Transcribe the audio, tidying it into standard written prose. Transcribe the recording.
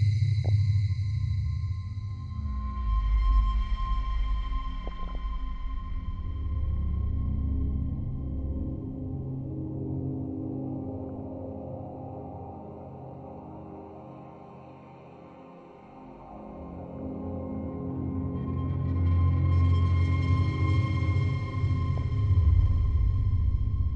(no speech)